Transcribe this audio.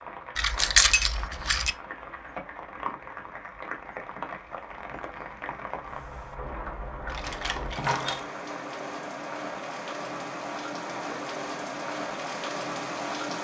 (no speech)